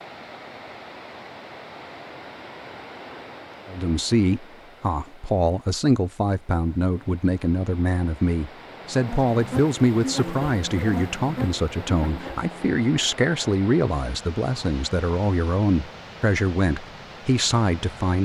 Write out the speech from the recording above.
Item C. Paul, a single 5-pound note would make another man of me. Said Paul, it fills me with surprise to hear you talk in such a tone. I fear you scarcely realize the blessings that are all your own. Treasure went. He sighed to find